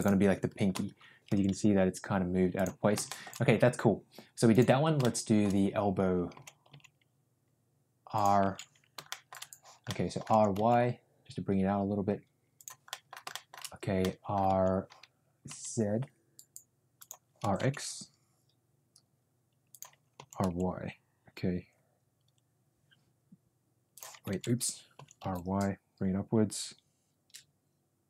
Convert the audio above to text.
going to be like the pinky, because you can see that it's kind of moved out of place. Okay, that's cool. So we did that one. Let's do the elbow R. Okay, so RY, just to bring it out a little bit. Okay, RZ, RX, RY. Okay. Wait, oops. RY, bring it upwards.